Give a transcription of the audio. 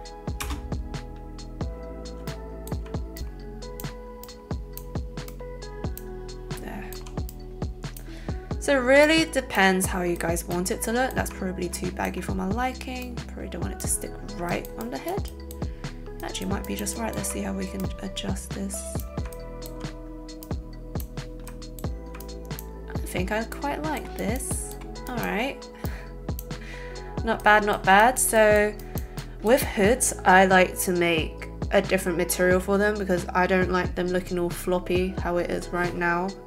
So it really depends how you guys want it to look. That's probably too baggy for my liking. Probably don't want it to stick right on the head. Actually, might be just right. Let's see how we can adjust this. I think I quite like this. All right. Not bad, not bad. So with hoods, I like to make a different material for them because I don't like them looking all floppy how it is right now.